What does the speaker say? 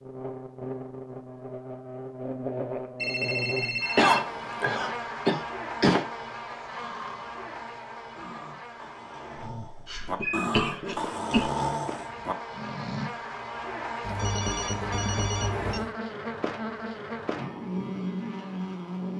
(no speech)